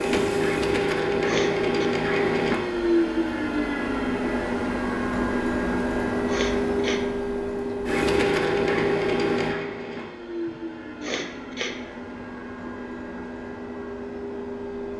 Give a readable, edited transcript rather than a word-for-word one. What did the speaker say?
(no speech)